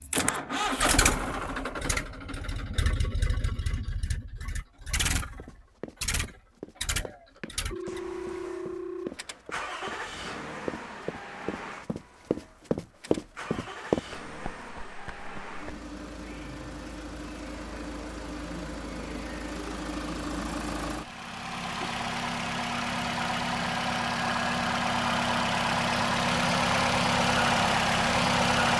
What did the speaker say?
(no speech)